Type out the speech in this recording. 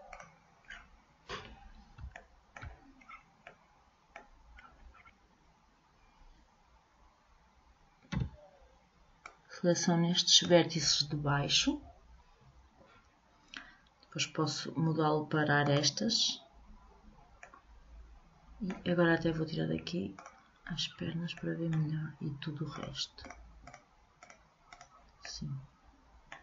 Seleciono estes vértices de baixo, depois posso mudá-lo para arestas, e agora até vou tirar daqui as pernas para ver melhor e tudo o resto, assim.